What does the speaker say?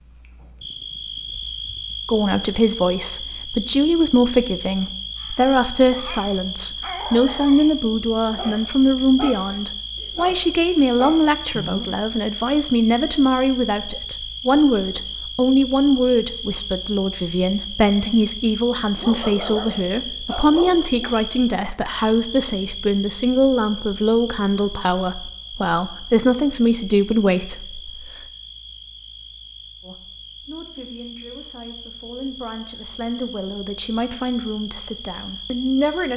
gone out of his voice, but Julia was more forgiving. Thereafter, silence. No sound in the boudoir, none from the room beyond. Why, she gave me a long lecture about love and advised me never to marry without it. One word, only one word, whispered Lord Vivian, bending his evil, handsome face over her. Upon the antique writing desk that housed the safe burned a single lamp of low candle power. Well, there's nothing for me to do but wait. Lord Vivian drew aside the fallen branch of a slender willow that she might find room to sit down. Never in a